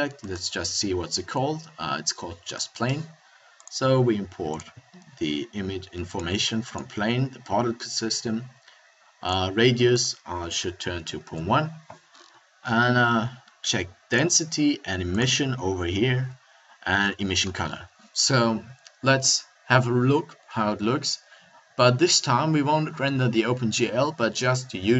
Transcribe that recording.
Let's just see what's it called. It's called just plane. So we import the image information from plane, the particle system. Radius should turn to 0.1, and check density and emission over here, and emission color. So let's have a look how it looks. But this time we won't render the OpenGL, but just use